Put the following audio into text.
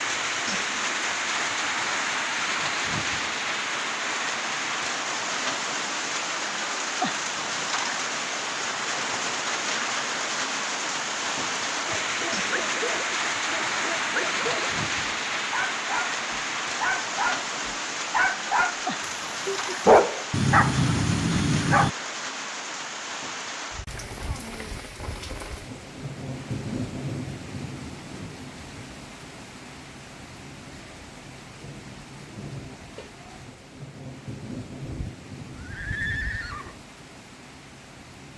(no speech)